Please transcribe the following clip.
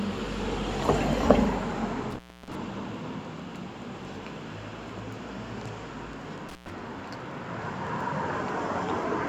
(no speech)